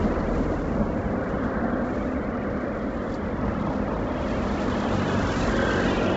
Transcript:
(no speech)